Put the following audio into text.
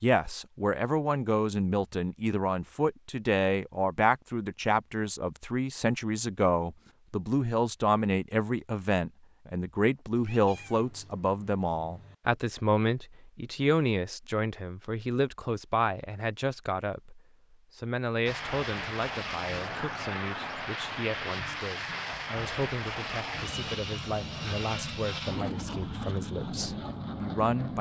Yes, wherever one goes in Milton, either on foot today or back through the chapters of 3 centuries ago, the Blue Hills dominate every event, and the great Blue Hill floats above them all. At this moment, Eteoneus joined him, for he lived close by and had just got up. So Menelaus told him to light the fire and cook some meat, which he at once did. I was hoping to detect the secret of his life in the last words that might escape from his lips. We run